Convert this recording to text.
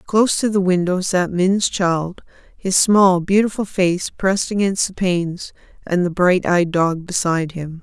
Close to the window sat Min's child, his small, beautiful face pressed against the panes, and the bright-eyed dog beside him.